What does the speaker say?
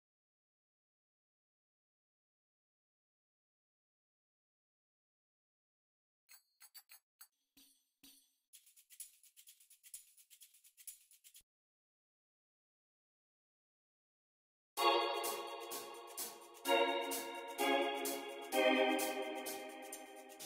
(no speech)